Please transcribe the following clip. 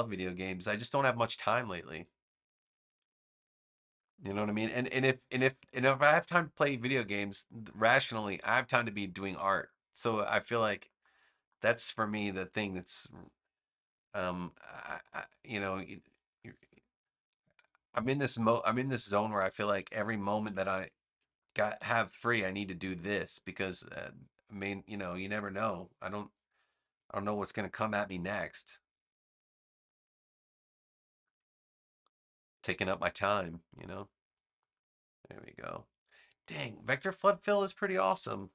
video games. I just don't have much time lately. You know what I mean? And if I have time to play video games rationally, I have time to be doing art. So I feel like that's for me the thing that's you know, I'm in this zone where I feel like every moment that I have free, I need to do this because I mean, you know, you never know. I don't know what's going to come at me next. Taking up my time, you know. There we go. Dang, vector flood fill is pretty awesome.